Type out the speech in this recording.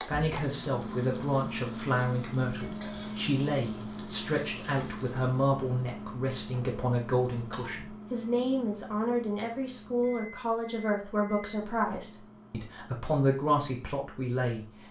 Fanning herself with a branch of flowering myrtle, she lay stretched out with her marble neck resting upon a golden cushion. His name is honoured in every school or college of earth where books are prized. Upon the grassy plot we lay,